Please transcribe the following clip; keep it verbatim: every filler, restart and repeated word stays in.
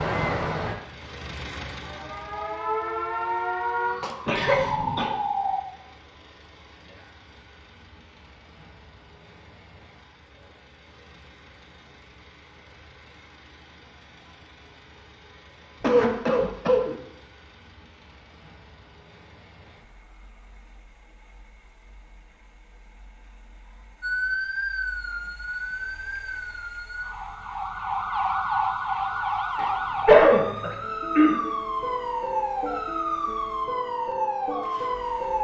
(no speech)